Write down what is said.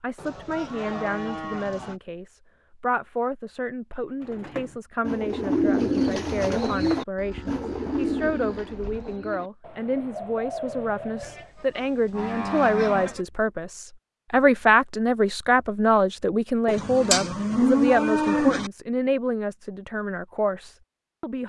I slipped my hand down into the medicine case, brought forth a certain potent and tasteless combination of drugs which I carried upon explorations. He strode over to the weeping girl, and in his voice was a roughness that angered me until I realized his purpose. Every fact and every scrap of knowledge that we can lay hold of is of the utmost importance in enabling us to determine our course. It will be